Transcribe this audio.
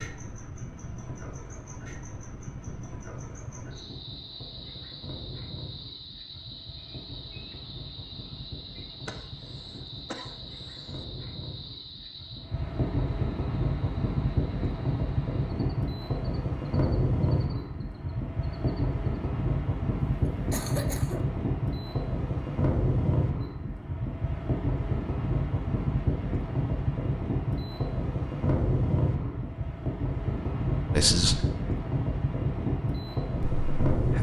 This is